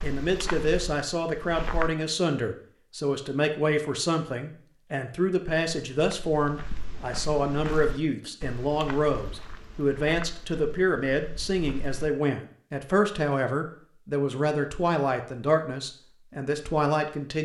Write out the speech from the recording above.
In the midst of this, I saw the crowd parting asunder, so as to make way for something, and through the passage thus formed, I saw a number of youths in long robes, who advanced to the pyramid, singing as they went. At first, however, there was rather twilight than darkness, and this twilight continued